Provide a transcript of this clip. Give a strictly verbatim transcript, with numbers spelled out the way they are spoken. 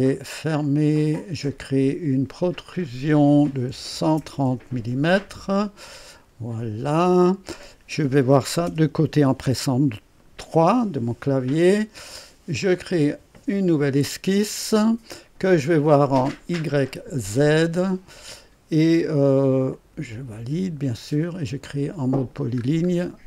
Et fermé, je crée une protrusion de cent trente millimètres. Voilà. Je vais voir ça de côté en pressant trois de mon clavier. Je crée une nouvelle esquisse que je vais voir en Y Z. Et euh, je valide, bien sûr, et je crée en mode polyligne